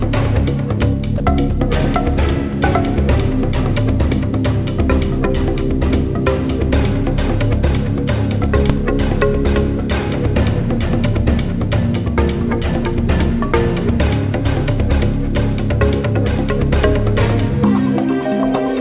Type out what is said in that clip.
(no speech)